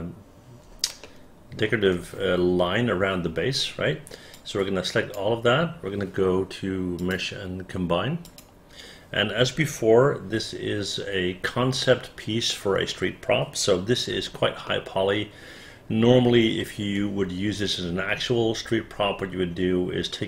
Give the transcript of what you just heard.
decorative line around the base, right? So we're going to select all of that. We're going to go to Mesh and Combine. And as before, this is a concept piece for a street prop. So this is quite high poly. Normally, if you would use this as an actual street prop, what you would do is take